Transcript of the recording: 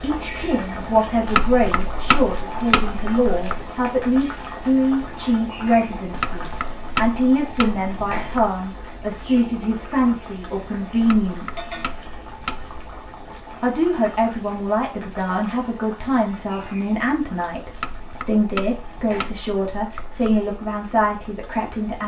Each king, whatever brave, should, according to law, have at least 3 chief residences, and he lived in them by turns as suited his fancy or convenience. I do hope everyone will like the bazaar and have a good time this afternoon and tonight. "Ding dear," Grace assured her, seeing the look of anxiety that crept into